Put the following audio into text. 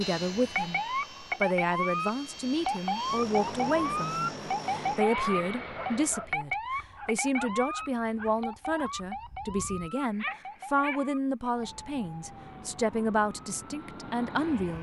together with him, but they either advanced to meet him or walked away from him. They appeared, disappeared. They seemed to dodge behind walnut furniture, to be seen again, far within the polished panes, stepping about distinct and unreal